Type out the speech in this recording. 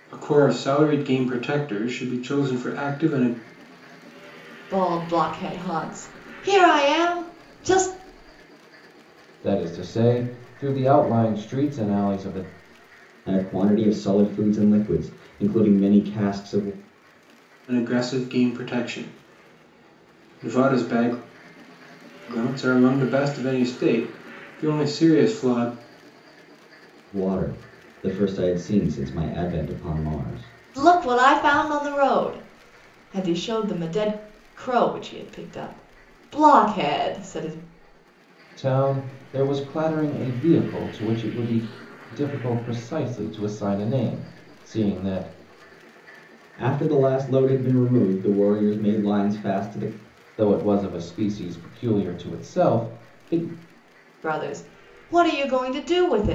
A corps of salaried game protectors should be chosen for active and... Bald blockhead Hans. Here I am! Just... That is to say, through the outlying streets and alleys of the... And a quantity of solid foods and liquids, including many casks of... An aggressive game protection. Nevada's bag grounds are among the best of any state. The only serious flaw... Water. The first I had seen since my advent upon Mars. Look what I found on the road! And he showed them a dead crow which he had picked up. Blockhead, said his... Town, there was clattering a vehicle to which it would be difficult precisely to assign a name, seeing that... After the last load had been removed, the warriors made lines fast to the... Though it was of a species peculiar to itself, it... Brothers, what are you going to do with it?